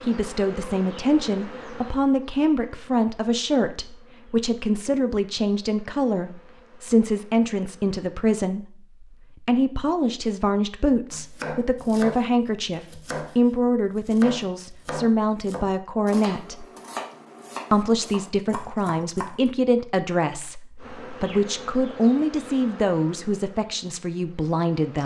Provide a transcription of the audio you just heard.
He bestowed the same attention upon the cambric front of a shirt, which had considerably changed in color since his entrance into the prison, and he polished his varnished boots with the corner of a handkerchief embroidered with initials surmounted by a coronet. Accomplished these different crimes with impudent address, but which could only deceive those whose affections for you blinded them.